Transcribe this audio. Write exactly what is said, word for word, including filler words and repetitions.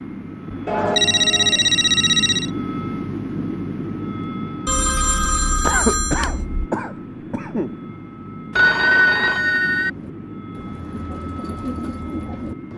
(no speech)